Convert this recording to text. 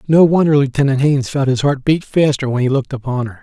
No wonder Lieutenant Haines felt his heart beat faster when he looked upon her.